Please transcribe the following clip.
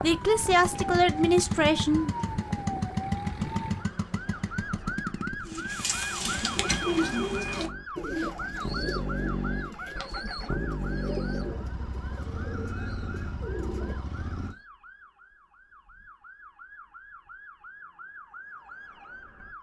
The ecclesiastical administration.